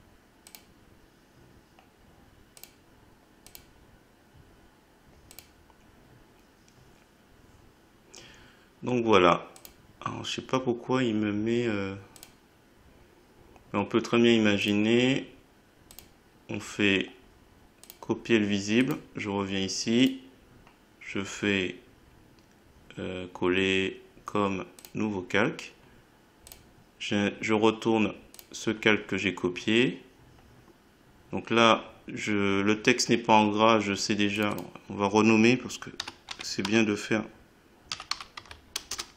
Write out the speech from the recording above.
Donc voilà. Alors je sais pas pourquoi il me met... on peut très bien imaginer. On fait copier le visible. Je reviens ici. Je fais coller comme nouveau calque. Je retourne ce calque que j'ai copié. Donc là, le texte n'est pas en gras, je sais déjà. On va renommer parce que c'est bien de faire